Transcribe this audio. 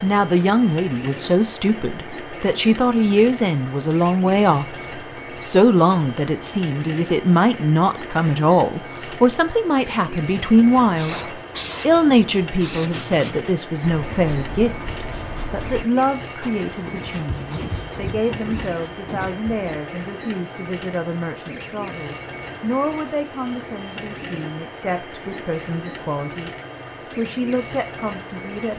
Now the young lady was so stupid that she thought a year's end was a long way off, so long that it seemed as if it might not come at all, or something might happen between whiles. Ill-natured people had said that this was no fairy gift, but that love created the change. They gave themselves 1,000 airs, and refused to visit other merchants' daughters, nor would they condescend to be seen except with persons of quality, which he looked at constantly that